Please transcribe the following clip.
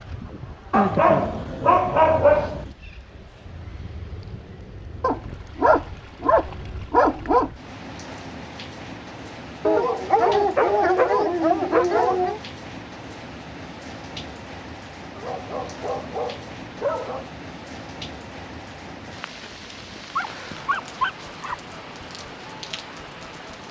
Muito bem.